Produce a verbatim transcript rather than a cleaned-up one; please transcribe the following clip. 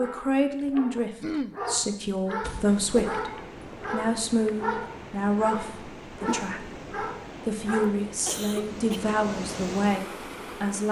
The cradling drift, secure though swift, now smooth, now rough the track. The furious slave devours the way as